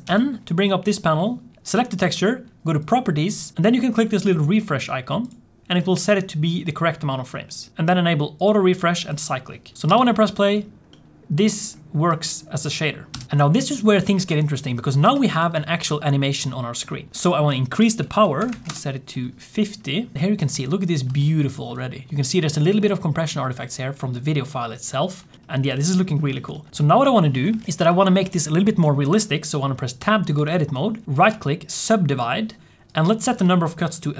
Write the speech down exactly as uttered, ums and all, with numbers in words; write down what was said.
And to bring up this panel, select the texture, go to Properties, and then you can click this little refresh icon, and it will set it to be the correct amount of frames. And then enable auto refresh and cyclic. So now when I press play, this works as a shader. And now this is where things get interesting, because now we have an actual animation on our screen. So I want to increase the power, I'll set it to fifty. Here you can see, look at this beautiful already. You can see there's a little bit of compression artifacts here from the video file itself. And yeah, this is looking really cool. So now what I want to do is that I want to make this a little bit more realistic. So I want to press tab to go to edit mode, right click, subdivide, and let's set the number of cuts to one